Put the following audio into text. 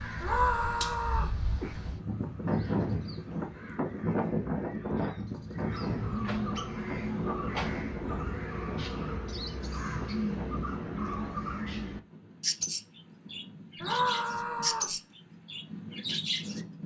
(no speech)